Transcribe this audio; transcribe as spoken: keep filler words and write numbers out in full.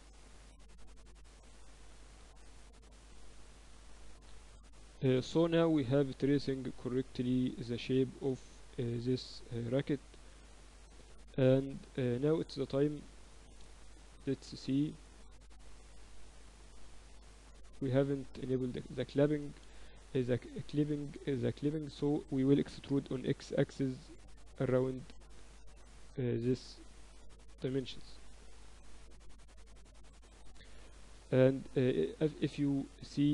Uh, so now we have tracing correctly the shape of uh, this uh, racket, and uh, now it's the time. Let's see, we haven't enabled the, the clapping uh, the clipping uh, the clipping so we will extrude on x-axis around uh, this dimensions. And uh, if, if you see